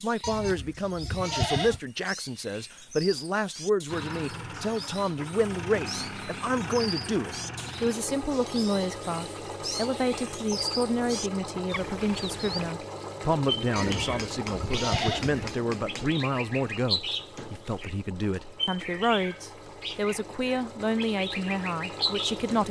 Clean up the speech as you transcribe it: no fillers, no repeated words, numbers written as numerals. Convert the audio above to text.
My father has become unconscious, so Mr. Jackson says that his last words were to me, tell Tom to win the race, and I'm going to do it. He was a simple-looking lawyer's clerk, elevated to the extraordinary dignity of a provincial scrivener. Tom looked down and saw the signal put up, which meant that there were but 3 miles more to go. He felt that he could do it. Country roads. There was a queer, lonely ache in her heart, which she could not